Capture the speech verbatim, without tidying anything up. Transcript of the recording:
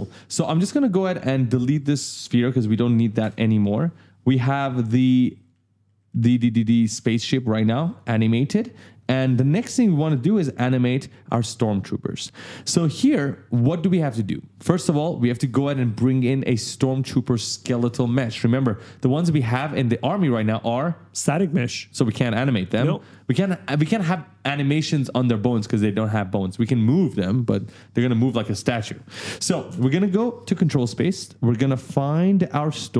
So I'm just going to go ahead and delete this sphere because we don't need that anymore. We have the, the, the, the, the spaceship right now animated. And the next thing we want to do is animate our stormtroopers. So here, what do we have to do? First of all, we have to go ahead and bring in a stormtrooper skeletal mesh. Remember, the ones we have in the army right now are static mesh, so we can't animate them. Nope. We can't we can't have animations on their bones because they don't have bones. We can move them, but they're gonna move like a statue. So we're gonna go to control space. We're gonna find our storm.